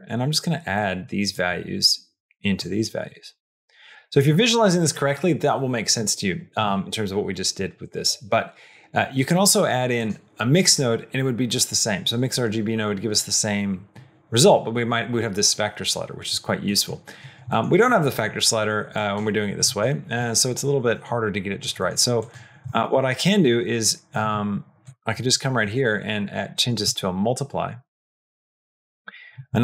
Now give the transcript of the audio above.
And I'm just going to add these values into these values. So if you're visualizing this correctly, that will make sense to you in terms of what we just did with this. But you can also add in a mix node and it would be just the same. So a mix RGB node would give us the same result, but we'd have this factor slider, which is quite useful. We don't have the factor slider when we're doing it this way, so it's a little bit harder to get it just right. So what I can do is I could just come right here and change this to a multiply.